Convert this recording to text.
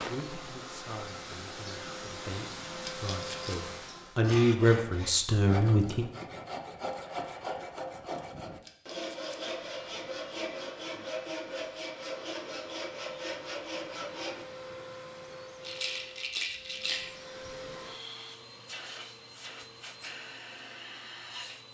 Sorry for interrupting, Ben. Right, cool. A new reverence stirring within.